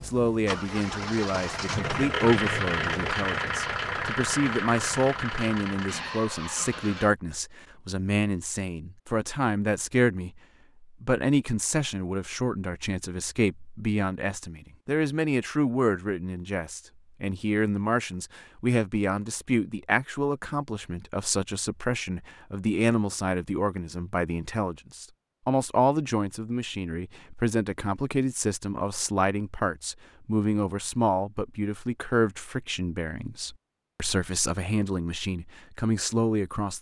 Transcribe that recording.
Slowly I began to realize the complete overflow of his intelligence, to perceive that my sole companion in this close and sickly darkness was a man insane. For a time that scared me, but any concession would have shortened our chance of escape beyond estimating. There is many a true word written in jest, and here in the Martians we have beyond dispute the actual accomplishment of such a suppression of the animal side of the organism by the intelligence. Almost all the joints of the machinery present a complicated system of sliding parts, moving over small but beautifully curved friction bearings. The surface of a handling machine coming slowly across